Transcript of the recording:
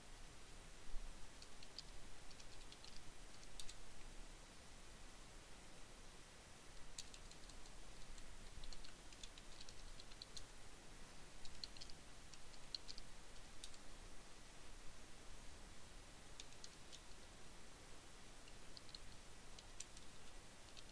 (no speech)